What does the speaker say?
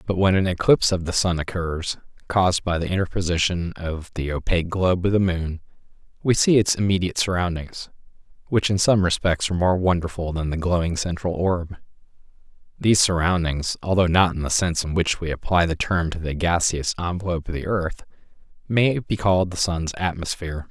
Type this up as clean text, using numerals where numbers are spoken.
But when an eclipse of the sun occurs, caused by the interposition of the opaque globe of the moon, we see its immediate surroundings, which in some respects are more wonderful than the glowing central orb. These surroundings, although not in the sense in which we apply the term to the gaseous envelope of the Earth, may be called the sun's atmosphere.